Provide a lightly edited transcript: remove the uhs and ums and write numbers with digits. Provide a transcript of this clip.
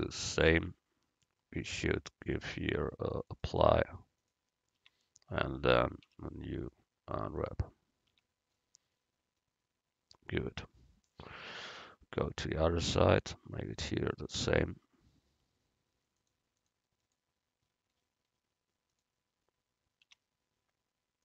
the same. We should give here apply and then a new unwrap. Good. Go to the other side, make it here the same.